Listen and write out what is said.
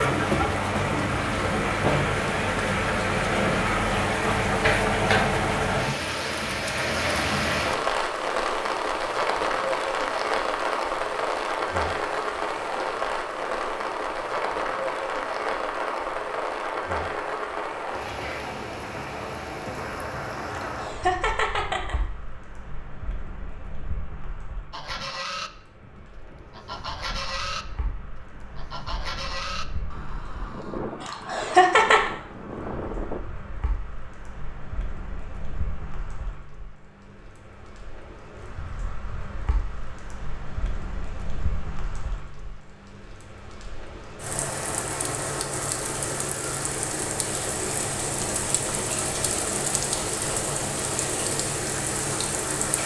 (no speech)